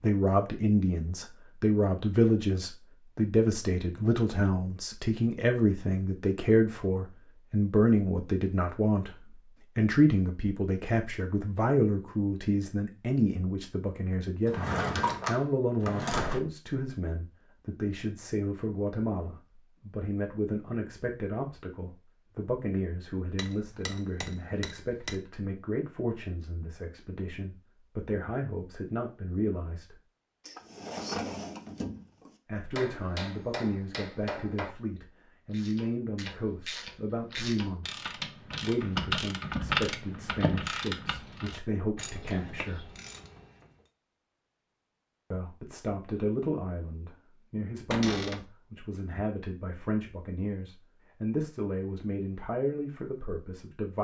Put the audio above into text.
They robbed Indians. They robbed villages. They devastated little towns, taking everything that they cared for and burning what they did not want, and treating the people they captured with viler cruelties than any in which the buccaneers had yet encountered. Now Lolonois proposed to his men that they should sail for Guatemala, but he met with an unexpected obstacle. The buccaneers who had enlisted under him had expected to make great fortunes in this expedition, but their high hopes had not been realized. After a time, the buccaneers got back to their fleet and remained on the coast about 3 months, waiting for some expected Spanish ships, which they hoped to capture. It stopped at a little island near Hispaniola, which was inhabited by French buccaneers, and this delay was made entirely for the purpose of dividing